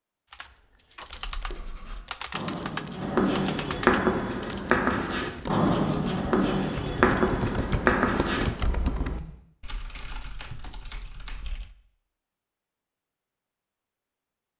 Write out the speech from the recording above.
(no speech)